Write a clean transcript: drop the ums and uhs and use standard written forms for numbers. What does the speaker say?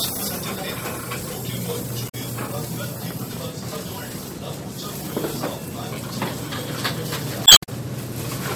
(no speech)